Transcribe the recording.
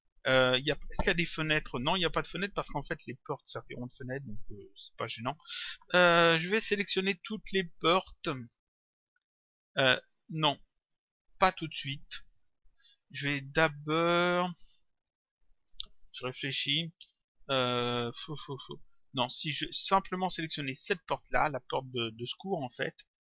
Est-ce qu'il y a des fenêtres? Non, il n'y a pas de fenêtres parce qu'en fait les portes serviront de fenêtres, donc c'est pas gênant. Je vais sélectionner toutes les portes. Non, pas tout de suite. Je vais d'abord... Je réfléchis. Non, si je simplement sélectionner cette porte-là, la porte de secours en fait,